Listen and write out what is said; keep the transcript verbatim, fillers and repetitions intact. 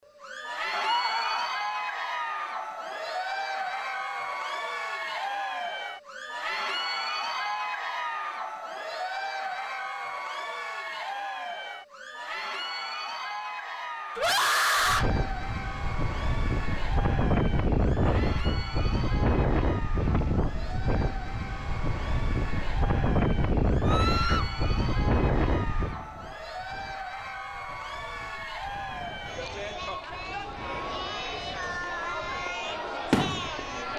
(no speech)